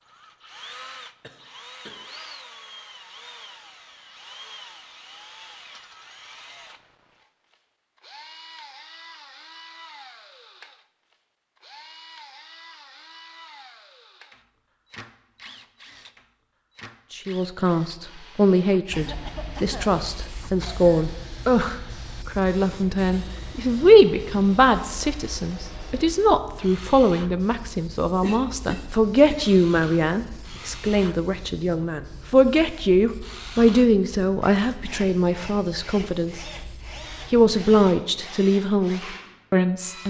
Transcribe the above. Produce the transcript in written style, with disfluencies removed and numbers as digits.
She was cast, only hatred, distrust, and scorn. "Ugh!" cried La Fontaine. "If we become bad citizens, it is not through following the maxims of our master." "Forget you, Marianne!" exclaimed the wretched young man. "Forget you! By doing so, I have betrayed my father's confidence. He was obliged to leave home."